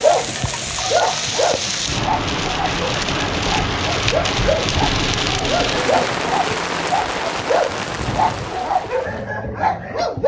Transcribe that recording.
(no speech)